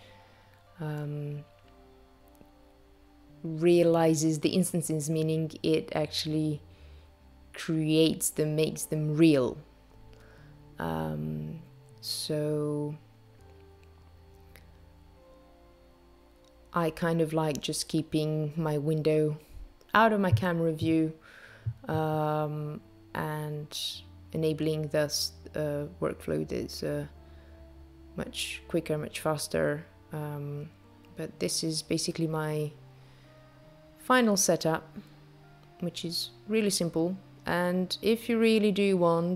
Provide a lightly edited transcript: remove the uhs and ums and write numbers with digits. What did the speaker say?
realizes the instances, meaning it actually creates them, makes them real. So I kind of like just keeping my window out of my camera view, and enabling thus a workflow that's much quicker, much faster. But this is basically my final setup, which is really simple. And if you really do want